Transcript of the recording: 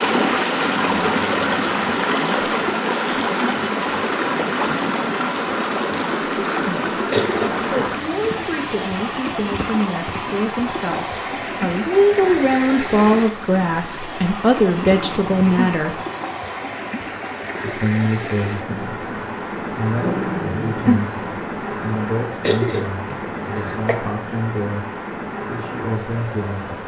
Himself, a little round ball of grass and other vegetable matter.